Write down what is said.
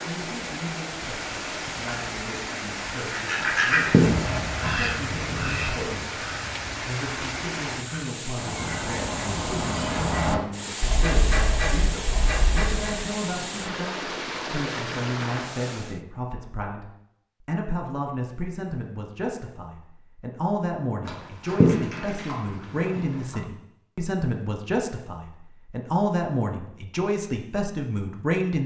Prophet's pride. Anna Pavlovna's presentiment was justified, and all that morning a joyously festive mood reigned in the city. Presentiment was justified, and all that morning a joyously festive mood reigned in